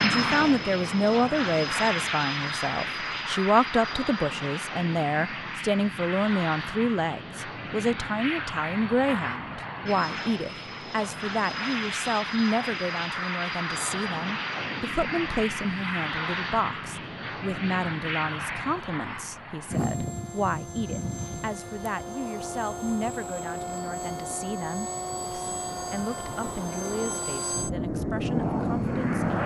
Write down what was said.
When she found that there was no other way of satisfying herself, she walked up to the bushes, and there, standing forlornly on 3 legs, was a tiny Italian greyhound. "Why, Edith, as for that, you yourself never go down to the North End to see them." The footman placed in her hand a little box. "With Madame Delaunay's compliments," he said. "Why, Edith, as for that, you yourself never go down to the North End to see them," and looked up in Julia's face with an expression of confidence and